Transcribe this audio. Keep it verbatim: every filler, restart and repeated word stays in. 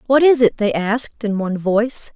"What is it?" they asked in one voice.